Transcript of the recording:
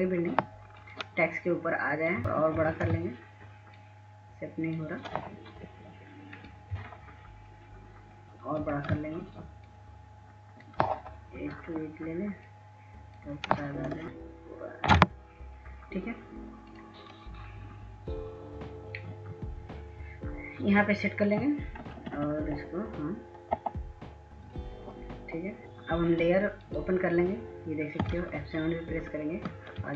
Building tax के ऊपर आ जाए और बड़ा कर लेंगे, सेट नहीं हो रहा, और बड़ा कर लेंगे, 8 to 8 ले लें, ठीक है। यहाँ पे सेट कर लेंगे और इसको हाँ ठीक है। अब हम लेयर ओपन कर लेंगे, ये देख सकते हो F7 पे प्रेस करेंगे।